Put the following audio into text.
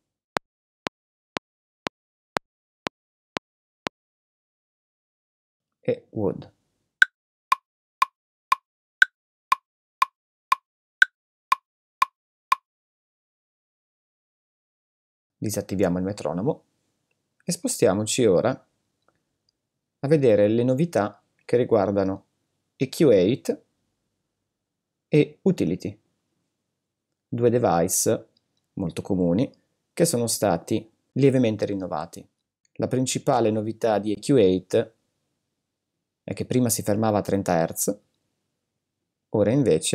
e would. Disattiviamo il metronomo e spostiamoci ora a vedere le novità che riguardano EQ8 e Utility, due device molto comuni che sono stati lievemente rinnovati. La principale novità di EQ8 è che prima si fermava a 30 Hz, ora invece